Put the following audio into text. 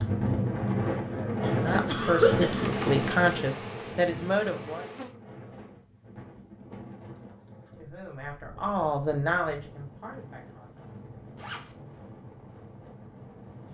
Not perspicuously conscious that his motive was to whom, after all the knowledge imparted by Cosmo.